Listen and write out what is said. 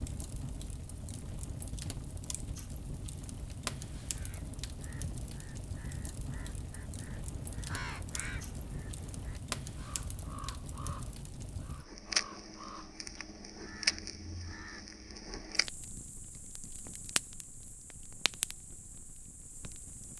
(no speech)